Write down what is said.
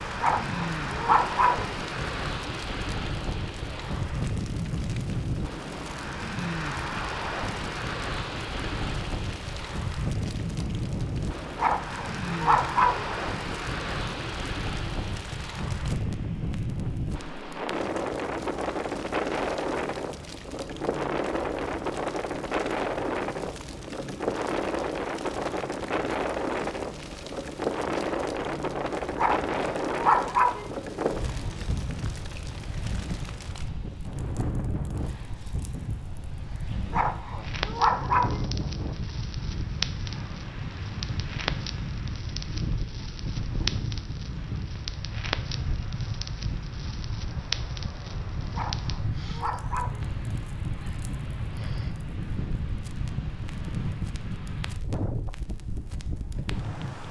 (no speech)